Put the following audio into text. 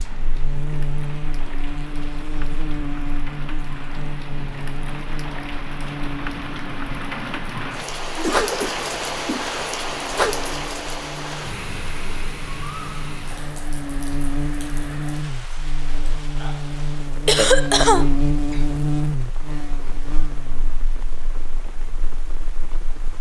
(no speech)